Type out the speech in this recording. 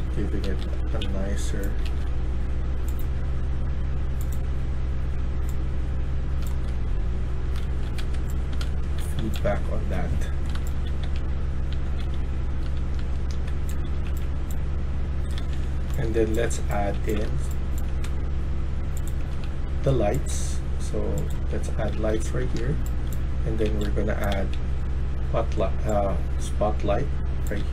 giving it a nicer feedback on that. And then let's add in the lights. So let's add lights right here, and then we're gonna add spotlight right here.